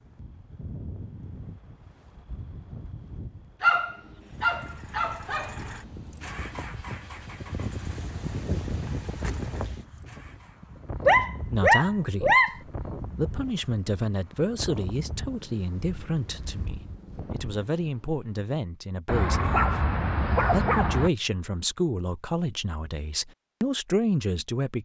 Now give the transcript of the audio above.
Not angry. The punishment of an adversity is totally indifferent to me. It was a very important event in a boy's life. Like graduation from school or college nowadays, no strangers to epic